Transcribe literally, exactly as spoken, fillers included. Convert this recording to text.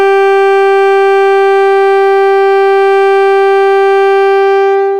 (no speech)